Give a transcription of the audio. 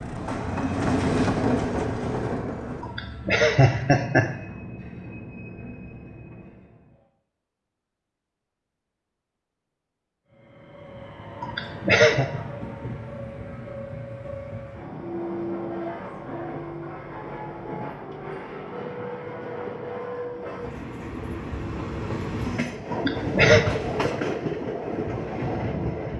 (no speech)